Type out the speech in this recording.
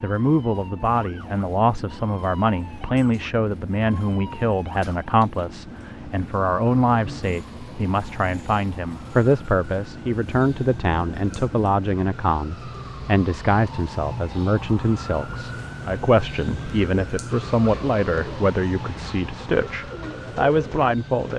The removal of the body and the loss of some of our money plainly show that the man whom we killed had an accomplice, and for our own lives' sake, we must try and find him. For this purpose, he returned to the town and took a lodging in a khan, and disguised himself as a merchant in silks. I question, even if it were somewhat lighter, whether you could see to stitch. I was blindfolded.